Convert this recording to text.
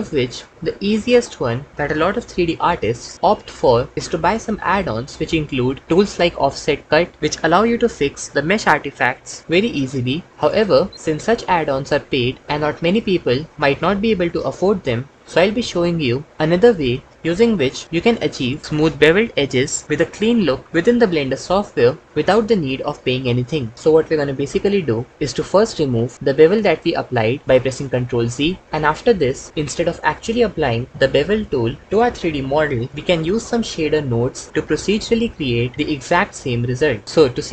Of which, the easiest one that a lot of 3D artists opt for is to buy some add-ons which include tools like Offset Cut, which allow you to fix the mesh artifacts very easily. However, since such add-ons are paid and not many people might not be able to afford them, so I'll be showing you another way using which you can achieve smooth beveled edges with a clean look within the Blender software without the need of paying anything. So what we're going to basically do is to first remove the bevel that we applied by pressing Ctrl Z, and after this, instead of actually applying the bevel tool to our 3D model, we can use some shader nodes to procedurally create the exact same result. So to see